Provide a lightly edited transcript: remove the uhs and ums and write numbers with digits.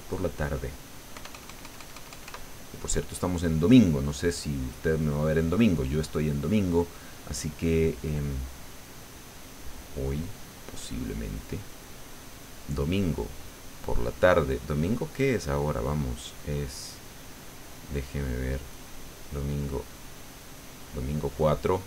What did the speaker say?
por la tarde. Y por cierto, estamos en domingo. No sé si usted me va a ver en domingo. Yo estoy en domingo. Así que hoy, posiblemente, domingo por la tarde. ¿Domingo qué es ahora? Vamos, es... Déjeme ver. Domingo 4.